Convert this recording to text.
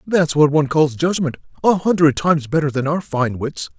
That's what one calls judgment, 100 times better than our fine wits.